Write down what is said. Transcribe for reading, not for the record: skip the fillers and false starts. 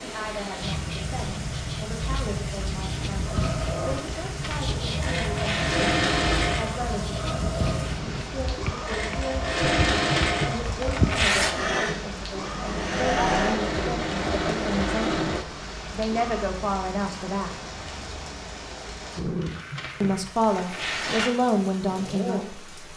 Ida had not consent, and the palace was not present. They were just fighting as well as the They never go far enough for that. He must follow. Was alone when dawn came up.